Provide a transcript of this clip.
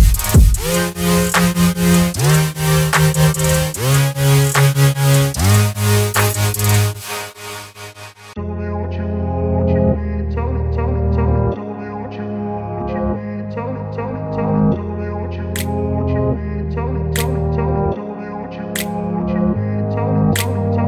(no speech)